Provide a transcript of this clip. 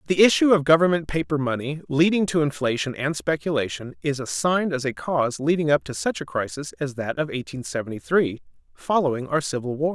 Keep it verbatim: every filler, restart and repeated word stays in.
The issue of government paper money leading to inflation and speculation is assigned as a cause leading up to such a crisis as that of eighteen seventy-three, following our Civil War.